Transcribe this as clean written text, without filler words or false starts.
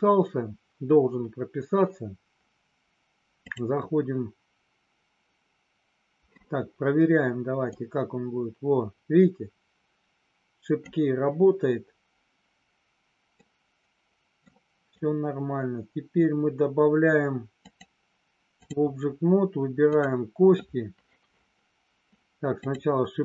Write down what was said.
подписался, должен прописаться. Заходим. Так, проверяем, давайте, как он будет. Вот, видите, ShipKey работает. Все нормально. Теперь мы добавляем в Object Mode, выбираем кости. Так, сначала